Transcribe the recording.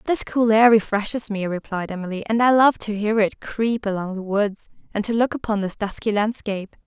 "This cool air refreshes me," replied Emily, "and I love to hear it creep along the woods and to look upon this dusky landscape."